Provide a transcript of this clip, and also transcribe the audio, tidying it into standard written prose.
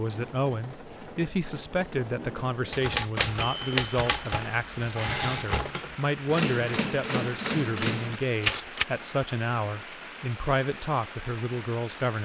was that Owen, if he suspected that the conversation was not the result of an accidental encounter, might wonder at his stepmother's suitor being engaged, at such an hour, in private talk with her little girl's governess.